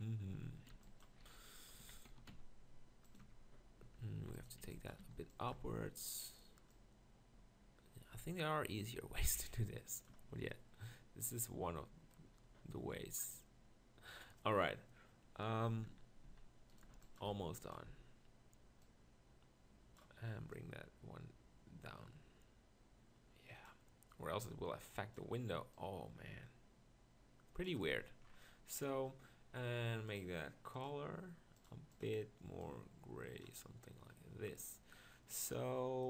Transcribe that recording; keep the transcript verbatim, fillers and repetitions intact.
Mm-hmm. Mm, we have to take that a bit upwards. I think there are easier ways to do this, but yeah, this is one of the ways. All right, um, almost done. And bring that one down. Yeah, or else it will affect the window. Oh man, pretty weird. So, and make that color a bit more gray, something like this. So